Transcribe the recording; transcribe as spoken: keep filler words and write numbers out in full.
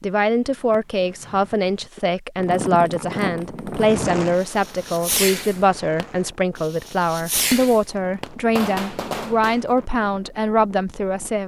Divide into four cakes half an inch thick and as large as a hand. Place them in a receptacle greased with butter and sprinkled with flour. In the water, drain them, grind or pound and rub them through a sieve.